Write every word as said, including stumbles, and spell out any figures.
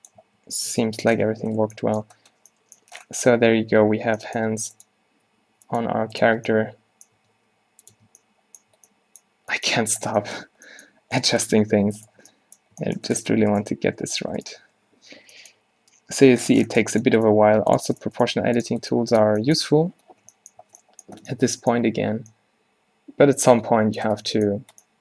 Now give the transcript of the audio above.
seems like everything worked well. So there you go, we have hands on our character. I can't stop adjusting things. I just really want to get this right. So you see, it takes a bit of a while. Also, proportional editing tools are useful at this point again, but at some point you have to